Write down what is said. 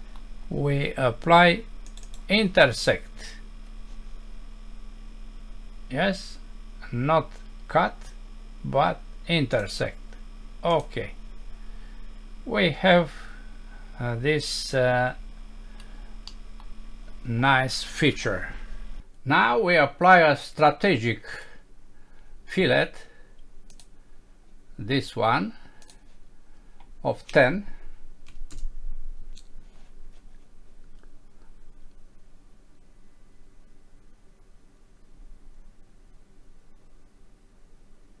we apply intersect. Yes, not cut but intersect. Okay, we have this nice feature. Now we apply a strategic fillet, this one of 10.